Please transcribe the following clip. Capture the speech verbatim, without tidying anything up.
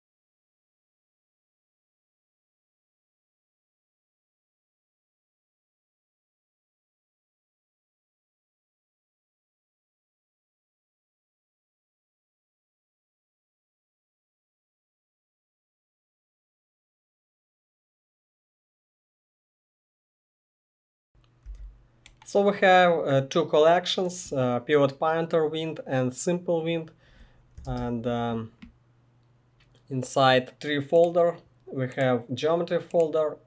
So we have uh, two collections, uh, pivot pointer wind and simple wind, and um, inside tree folder we have geometry folder